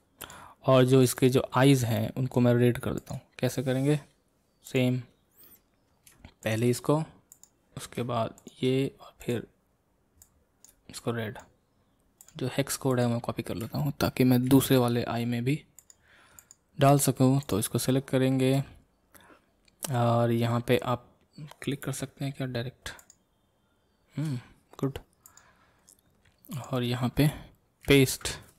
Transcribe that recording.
और जो इसके जो आइज़ हैं उनको मैं रेड कर देता हूँ। कैसे करेंगे? सेम, पहले इसको, उसके बाद ये, और फिर इसको रेड। जो हेक्स कोड है मैं कॉपी कर लेता हूँ ताकि मैं दूसरे वाले आई में भी डाल सकूँ। तो इसको सेलेक्ट करेंगे और यहाँ पे आप क्लिक कर सकते हैं क्या डायरेक्ट? गुड। और यहाँ पे पेस्ट